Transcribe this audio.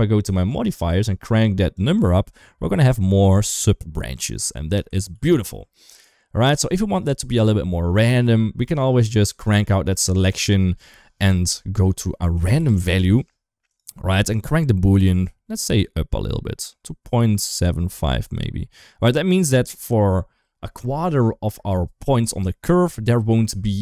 I go to my modifiers and crank that number up, we're going to have more sub-branches, and that is beautiful. Alright, so if we want that to be a little bit more random, we can always just crank out that selection and go to a random value, right, and crank the boolean, let's say up a little bit, to 0.75 maybe. Alright, that means that for a quarter of our points on the curve, there won't be